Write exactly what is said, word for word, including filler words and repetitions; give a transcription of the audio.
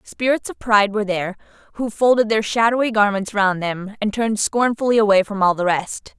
Spirits of pride were there, who folded their shadowy garments round them and turned scornfully away from all the rest.